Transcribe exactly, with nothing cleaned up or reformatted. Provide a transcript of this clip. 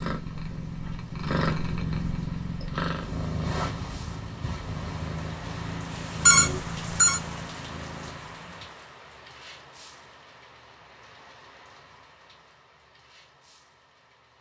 (no speech)